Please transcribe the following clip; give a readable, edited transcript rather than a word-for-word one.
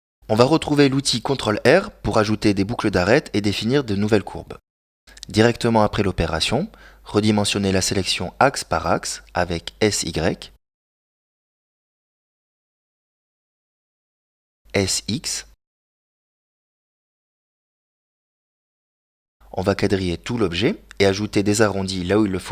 On va retrouver l'outil CTRL-R pour ajouter des boucles d'arête et définir de nouvelles courbes. Directement après l'opération, redimensionner la sélection axe par axe avec SY, SX. On va quadriller tout l'objet et ajouter des arrondis là où il le faut.